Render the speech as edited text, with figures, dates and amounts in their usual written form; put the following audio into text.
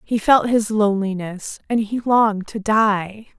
He felt his loneliness, and he longed to die.